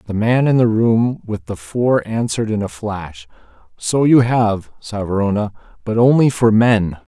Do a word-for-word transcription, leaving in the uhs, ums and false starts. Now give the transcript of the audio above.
The man in the room with the four answered in a flash, "So you have, Savonarola, but only for men."